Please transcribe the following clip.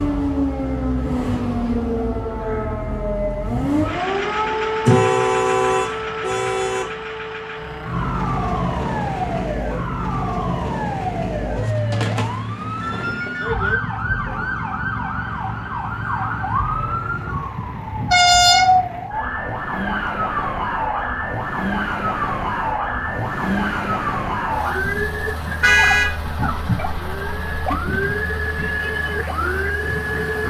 (no speech)